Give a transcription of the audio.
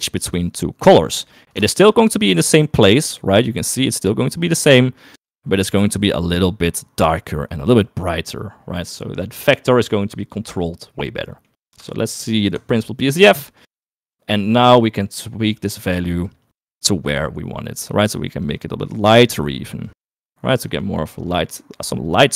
between two colors. It is still going to be in the same place, right? You can see it's still going to be the same, but it's going to be a little bit darker and a little bit brighter, right? So that vector is going to be controlled way better. So let's see the principal BSDF. And now we can tweak this value to where we want it, right? So we can make it a bit lighter even, right? To get more of a light, some light